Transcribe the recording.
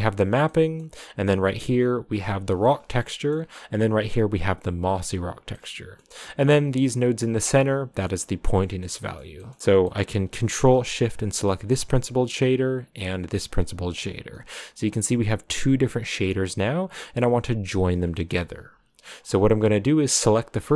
have the mapping, and then right here we have the rock texture, and then right here we have the mossy rock texture. And then these nodes in the center, that is the pointiness value. So I can Control Shift and select this principled shader and this principled shader. So you can see we have two different shaders now, and I want to join them together. So what I'm going to do is select the first